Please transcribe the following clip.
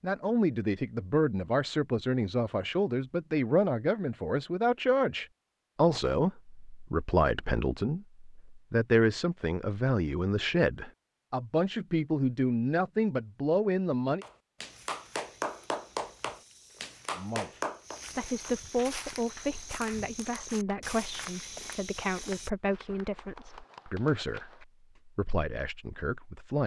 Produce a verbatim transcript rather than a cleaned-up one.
Not only do they take the burden of our surplus earnings off our shoulders, but they run our government for us without charge. Also, replied Pendleton, that there is something of value in the shed. A bunch of people who do nothing but blow in the money. Mike. That is the fourth or fifth time that you've asked me that question, said the Count with provoking indifference. Mister Mercer, replied Ashton-Kirk with flying